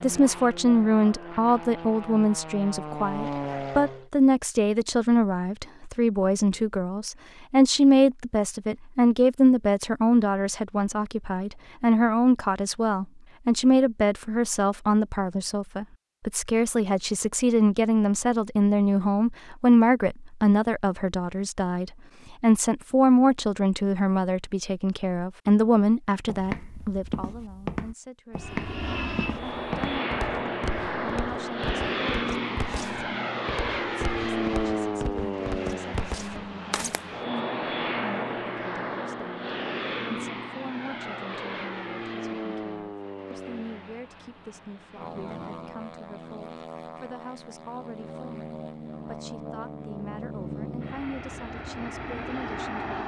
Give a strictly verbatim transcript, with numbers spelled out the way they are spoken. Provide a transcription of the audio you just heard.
This misfortune ruined all the old woman's dreams of quiet. But the next day the children arrived, three boys and two girls, and she made the best of it and gave them the beds her own daughters had once occupied, and her own cot as well, and she made a bed for herself on the parlor sofa. But scarcely had she succeeded in getting them settled in their new home when Margaret, another of her daughters, died, and sent four more children to her mother to be taken care of. And the woman, after that, lived all alone and said to herself, keep this new flock that had come to her fold, for the house was already full. But she thought the matter over and finally decided she must build an addition to her